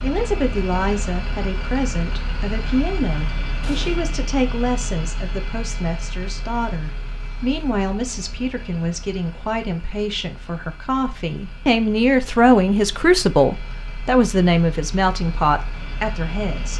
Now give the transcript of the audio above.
Elizabeth Eliza had a present of a piano, and she was to take lessons of the postmaster's daughter. Meanwhile, Mrs. Peterkin was getting quite impatient for her coffee. He came near throwing his crucible, that was the name of his melting pot, at their heads.